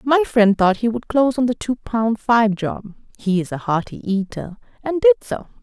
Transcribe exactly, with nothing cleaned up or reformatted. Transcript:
My friend thought he would close on the two pound five job. He is a hearty eater, and did so,